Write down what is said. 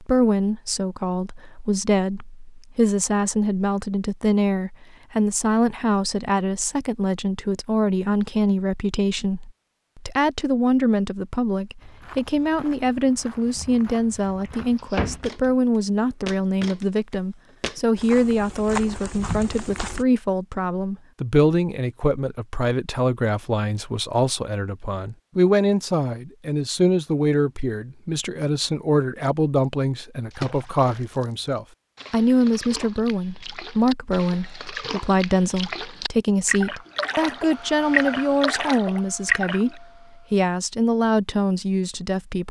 Berwin, so-called, was dead. His assassin had melted into thin air, and the silent house had added a second legend to its already uncanny reputation. To add to the wonderment of the public, it came out in the evidence of Lucien Denzel at the inquest that Berwin was not the real name of the victim, so here the authorities were confronted with a threefold problem. The building and equipment of private telegraph lines was also entered upon. We went inside, and as soon as the waiter appeared, Mr. Edison ordered apple dumplings and a cup of coffee for himself. "I knew him as Mr. Berwin, Mark Berwin," replied Denzel, taking a seat. "That good gentleman of yours home, Mrs. Kebby?" he asked in the loud tones used to deaf people.